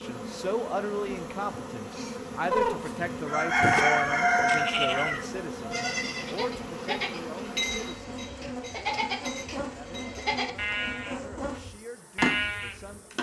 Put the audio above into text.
so utterly incompetent either to protect the rights of foreigners against their own citizens or to protect their own citizens. Sheer duty for some